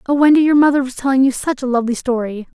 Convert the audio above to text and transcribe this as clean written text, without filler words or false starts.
Oh, Wendy, your mother was telling you such a lovely story.